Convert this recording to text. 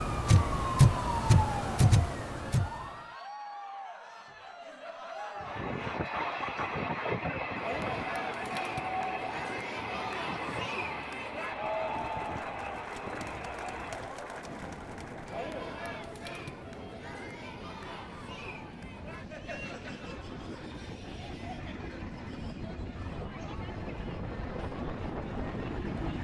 (no speech)